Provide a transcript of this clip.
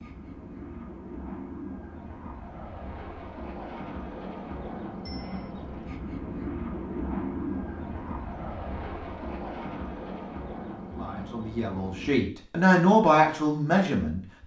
On the yellow sheet. Now I know by actual measurement